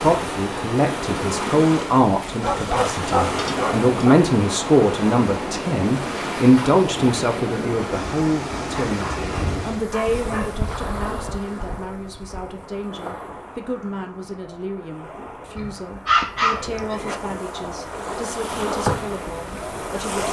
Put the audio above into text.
Hopeful collected his whole art and capacity, and augmenting his score to number 10, indulged himself with a view of the whole fraternity. On the day when the doctor announced to him that Marius was out of danger, the good man was in a delirium. Refusal. He would tear off his bandages, dislocate his collarbone, but he would